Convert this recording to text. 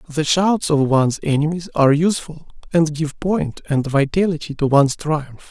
The shouts of one's enemies are useful and give point and vitality to one's triumph.